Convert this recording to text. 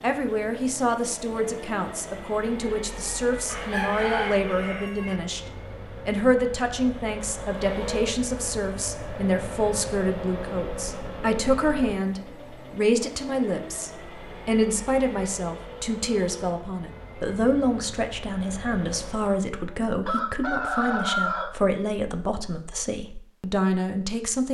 Everywhere he saw the steward's accounts, according to which the serfs' manorial labor had been diminished, and heard the touching thanks of deputations of serfs in their full-skirted blue coats. I took her hand, raised it to my lips, and in spite of myself, 2 tears fell upon it. But though Long stretched down his hand as far as it would go, he could not find the shell, for it lay at the bottom of the sea. Dinah, and take something